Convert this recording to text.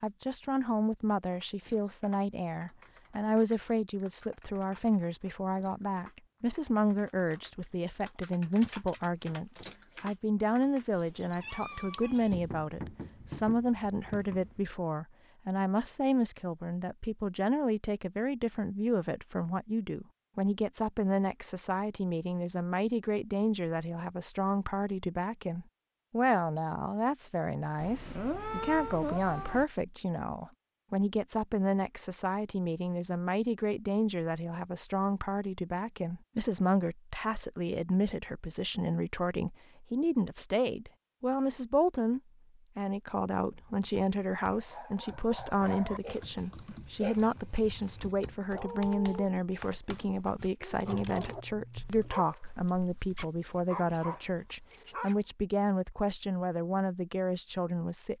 I've just run home with mother, she feels the night air, and I was afraid you would slip through our fingers before I got back." Mrs. Munger urged with the effect of invincible argument. "I've been down in the village, and I've talked to a good many about it. Some of them hadn't heard of it before, and I must say, Miss Kilburn, that people generally take a very different view of it from what you do. When he gets up in the next society meeting, there's a mighty great danger that he'll have a strong party to back him." "Well, now, that's very nice. You can't go beyond perfect, you know." "When he gets up in the next society meeting, there's a mighty great danger that he'll have a strong party to back him." Mrs. Munger tacitly admitted her position in retorting, "He needn't have stayed." "Well, Mrs. Bolton," Annie called out when she entered her house, and she pushed on into the kitchen. She had not the patience to wait for her to bring in the dinner before speaking about the exciting event at church. Their talk among the people before they got out of church, and which began with question whether one of the Gerrish children was sick,